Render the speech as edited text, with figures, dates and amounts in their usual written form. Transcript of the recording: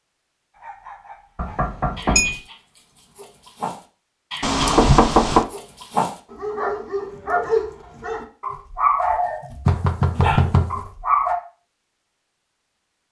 (no speech)